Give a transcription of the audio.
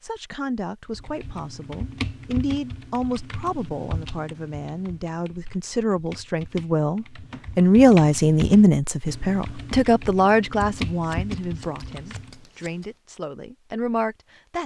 Such conduct was quite possible, indeed almost probable on the part of a man endowed with considerable strength of will, and realizing the imminence of his peril. Took up the large glass of wine that had been brought him, drained it slowly, and remarked, "That